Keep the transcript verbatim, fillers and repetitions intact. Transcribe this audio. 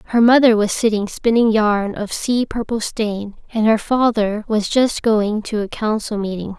Her mother was sitting spinning yarn of sea purple stain, and her father was just going to a council meeting.